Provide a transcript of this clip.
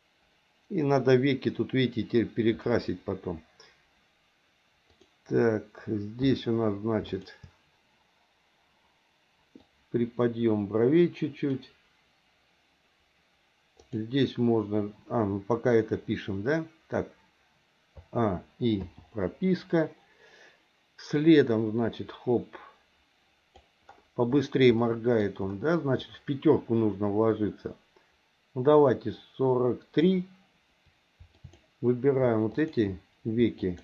И надо веки тут, видите, теперь перекрасить потом. Так, здесь у нас, значит, приподъем бровей чуть-чуть. Здесь можно... ну пока это пишем, да? Так. И прописка. Следом, значит, хоп. Побыстрее моргает он, да? Значит, в пятерку нужно вложиться. Ну, давайте 43. Выбираем вот эти веки.